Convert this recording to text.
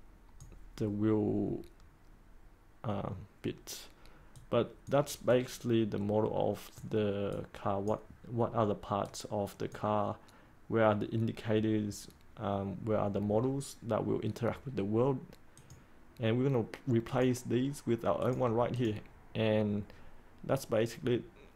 the wheel bits. But that's basically the model of the car. What are the parts of the car? Where are the indicators? Where are the models that will interact with the world? And we're going to replace these with our own one right here. And that's basically it.